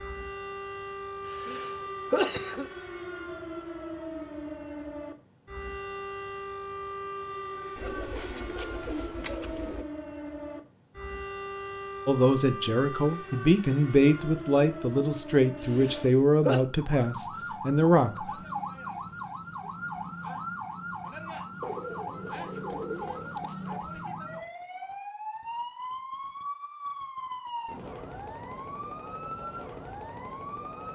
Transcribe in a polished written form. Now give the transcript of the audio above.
All those at Jericho, the beacon bathed with light the little strait through which they were about to pass, and the rock.